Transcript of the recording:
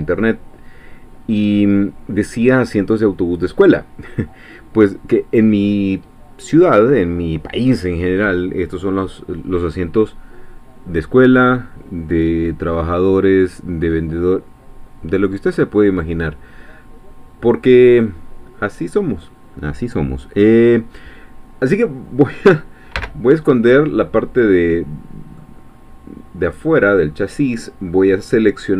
internet y decía asientos de autobús de escuela. Pues que en mi ciudad, en mi país en general, estos son los asientos de escuela, de trabajadores, de vendedor, de lo que usted se puede imaginar, porque así somos. Así que voy a esconder la parte de afuera del chasis, voy a seleccionar